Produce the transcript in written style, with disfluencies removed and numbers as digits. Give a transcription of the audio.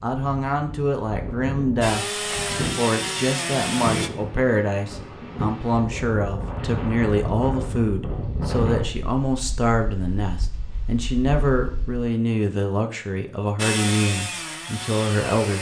I'd hung on to it like grim death, for it's just that much o' paradise I'm plumb sure of. Took nearly all the food, so that she almost starved in the nest, and she never really knew the luxury of a hearty meal until her elders